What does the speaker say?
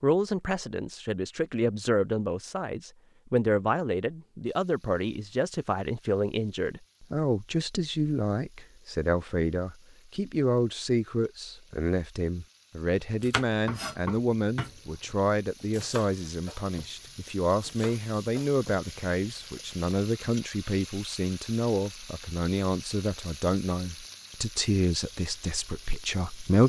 Rules and precedents should be strictly observed on both sides. When they're violated, the other party is justified in feeling injured. "Oh, just as you like," said Elfrida. "Keep your old secrets," and left him. The red-headed man and the woman were tried at the assizes and punished. If you ask me how they knew about the caves, which none of the country people seem to know of, I can only answer that I don't know. To tears at this desperate picture.